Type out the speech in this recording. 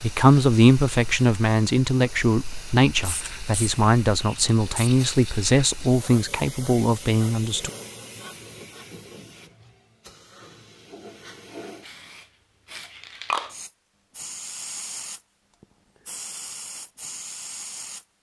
It comes of the imperfection of man's intellectual nature, that his mind does not simultaneously possess all things capable of being understood.